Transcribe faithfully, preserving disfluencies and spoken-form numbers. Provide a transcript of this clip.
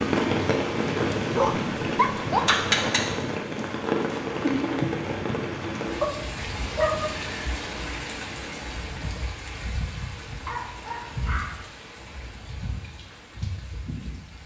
(no speech)